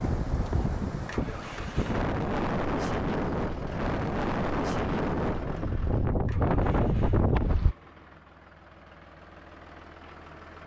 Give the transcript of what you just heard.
(no speech)